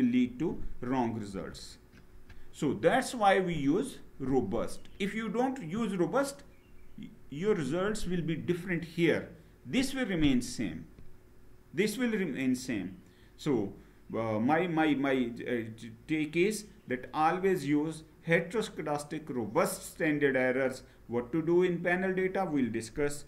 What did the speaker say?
lead to wrong results. So that's why we use robust. If you don't use robust, your results will be different here. This will remain same. This will remain same. So my take is that always use heteroscedastic robust standard errors. What to do in panel data we'll discuss